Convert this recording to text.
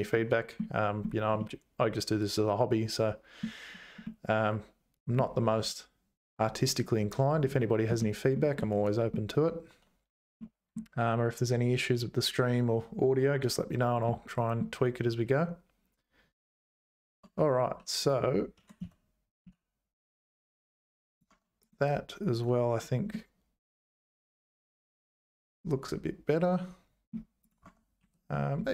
feedback. You know, I just do this as a hobby, so I'm not the most artistically inclined. If anybody has any feedback, I'm always open to it. Or if there's any issues with the stream or audio, just let me know and I'll try and tweak it as we go. All right, so that as well, I think, looks a bit better.